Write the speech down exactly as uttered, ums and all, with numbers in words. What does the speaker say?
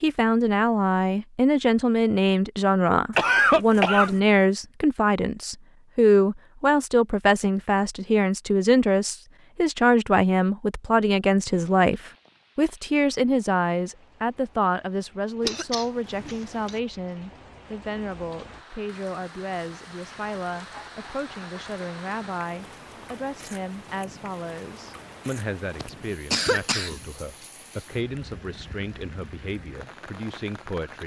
he found an ally in a gentleman named Jeanrot, one of Laudonniere's confidants, who, while still professing fast adherence to his interests, is charged by him with plotting against his life. With tears in his eyes at the thought of this resolute soul rejecting salvation, the venerable Pedro Arbuez de Espila, approaching the shuddering rabbi, addressed him as follows. Woman has that experience natural to her, a cadence of restraint in her behavior, producing poetry.